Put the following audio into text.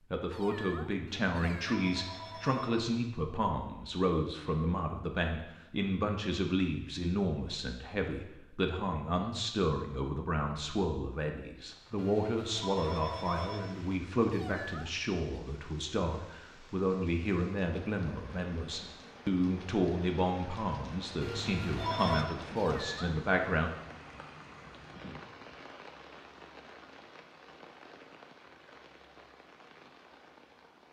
At the foot of big towering trees, trunkless nipa palms rose from the mud of the bank in bunches of leaves enormous and heavy that hung unstirring over the brown swirl of eddies. The water swallowed our fire, and we floated back to the shore that was dark, with only here and there the glimmer of endless. 2 tall nibbon palms that seemed to have come out of the forest in the background.